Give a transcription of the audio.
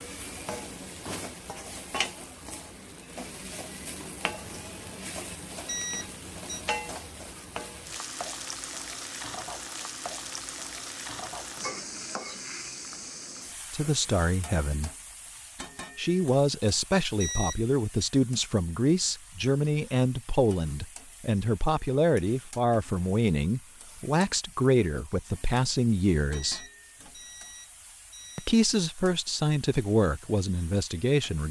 To the Starry Heaven. She was especially popular with the students from Greece, Germany, and Poland, and her popularity, far from waning, waxed greater with the passing years. Kies's first scientific work was an investigation